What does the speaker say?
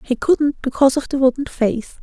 He couldn't because of the wooden face.